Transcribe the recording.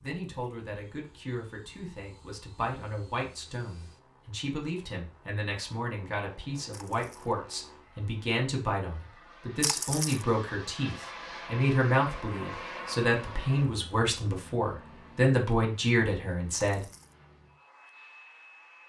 Then he told her that a good cure for toothache was to bite on a white stone, and she believed him, and the next morning got a piece of white quartz and began to bite on it. But this only broke her teeth and made her mouth bleed, so that the pain was worse than before. Then the boy jeered at her and said,